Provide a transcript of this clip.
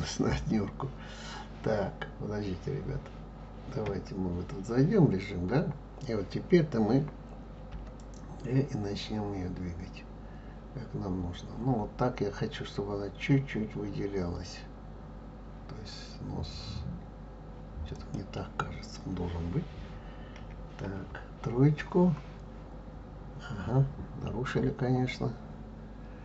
Знать Нюрку. Так, подождите, ребята. Давайте мы вот тут зайдем в режим, да? И вот теперь-то мы и начнем ее двигать, как нам нужно. Ну, вот так я хочу, чтобы она чуть-чуть выделялась. То есть нос что-то не так, кажется, он должен быть. Так, троечку. Ага, нарушили, конечно.